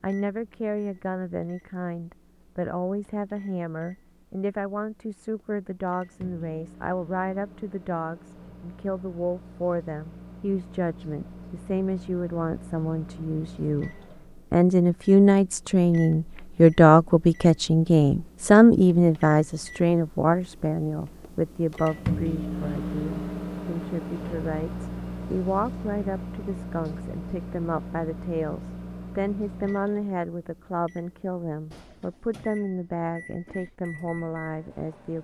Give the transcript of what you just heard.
I never carry a gun of any kind, but always have a hammer, and if I want to succor the dogs in the race, I will ride up to the dogs and kill the wolf for them. Use judgment, the same as you would want someone to use you. And in a few nights' training, your dog will be catching game. Some even advise a strain of Water Spaniel with the above breed for a deal. Contributor writes, "We walked right up to the skunks and picked them up by the tails, then hit them on the head with a club and kill them, or put them in the bag and take them home alive as the